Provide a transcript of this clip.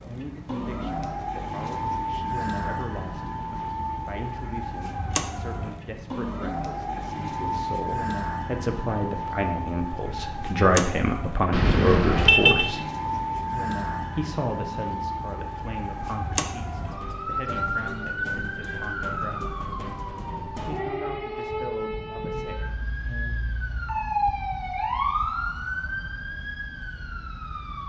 Any conviction that follows which she will not ever lost by introducing certain desperate recklessness into his soul had supplied the final impulse to drive him upon his rover's course. He saw the sudden scarlet flame upon her cheeks, the heavy frown that tinted upon her brow. He thought of the dispelled Balbasare, and